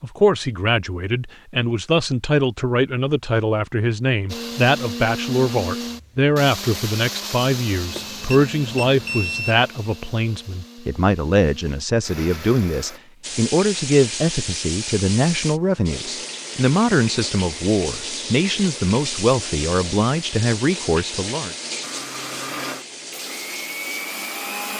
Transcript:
Of course he graduated, and was thus entitled to write another title after his name, that of Bachelor of Art. Thereafter, for the next 5 years, Pershing's life was that of a plainsman. It might allege a necessity of doing this in order to give efficacy to the national revenues. In the modern system of war, nations the most wealthy are obliged to have recourse to large